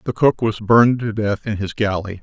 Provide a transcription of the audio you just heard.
The cook was burned to death in his galley.